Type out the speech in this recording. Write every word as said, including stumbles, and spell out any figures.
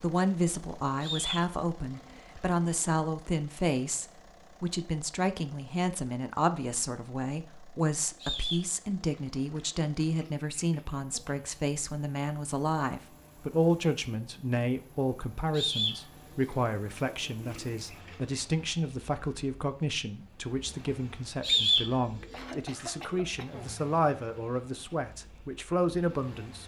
The one visible eye was half open, but on the sallow, thin face, which had been strikingly handsome in an obvious sort of way, was a peace and dignity which Dundee had never seen upon Sprague's face when the man was alive. But all judgment, nay, all comparisons, require reflection, that is, a distinction of the faculty of cognition to which the given conceptions belong. It is the secretion of the saliva or of the sweat, which flows in abundance